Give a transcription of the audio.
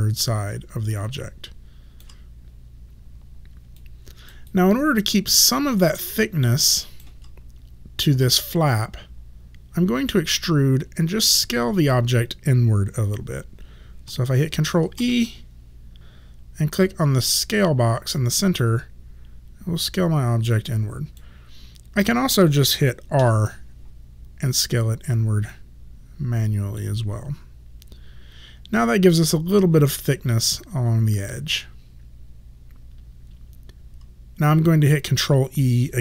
side of the object. Now, in order to keep some of that thickness to this flap, I'm going to extrude and just scale the object inward a little bit. So if I hit Control E and click on the scale box in the center, it will scale my object inward. I can also just hit R and scale it inward manually as well. Now that gives us a little bit of thickness along the edge. Now I'm going to hit Control E